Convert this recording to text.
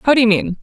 How do you mean?